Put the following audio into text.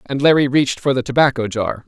and Larry reached for the tobacco jar.